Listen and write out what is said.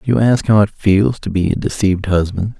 You ask how it feels to be a deceived husband.